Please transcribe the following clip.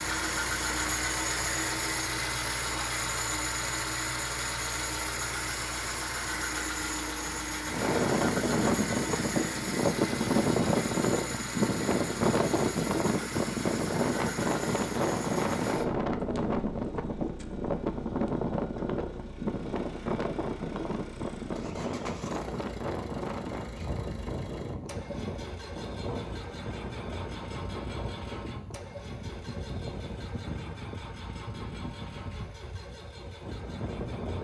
(no speech)